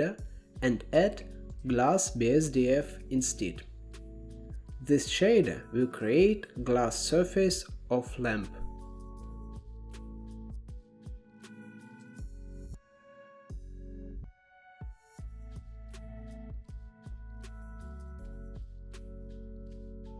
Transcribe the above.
and add glass BSDF instead. This shader will create glass surface of lamp.